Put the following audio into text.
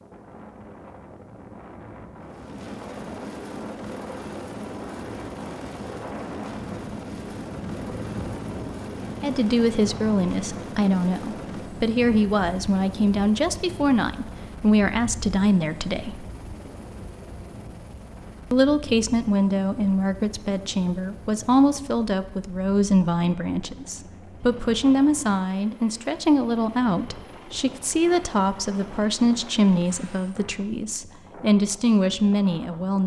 Had to do with his earliness, I don't know. But here he was when I came down just before 9, and we are asked to dine there today. The little casement window in Margaret's bedchamber was almost filled up with rose and vine branches, but pushing them aside and stretching a little out, she could see the tops of the parsonage chimneys above the trees, and distinguish many a well-known